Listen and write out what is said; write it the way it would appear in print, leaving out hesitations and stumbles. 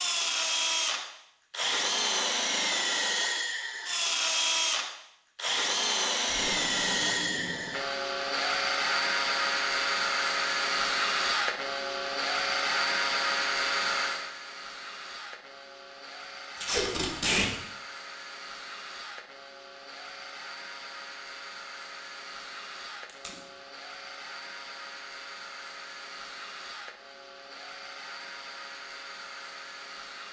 (no speech)